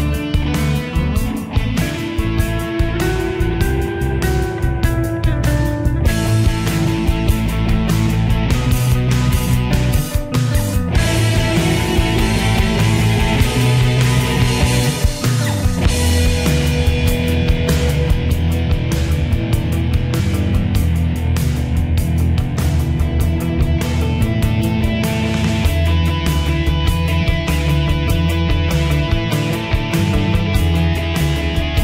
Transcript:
(no speech)